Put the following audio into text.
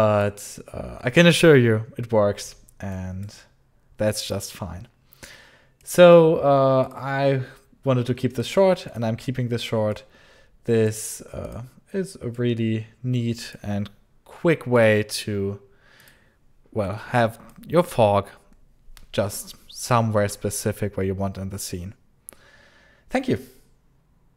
But I can assure you it works, and that's just fine. So I wanted to keep this short, and I'm keeping this short. This is a really neat and quick way to, well, have your fog just somewhere specific where you want in the scene. Thank you.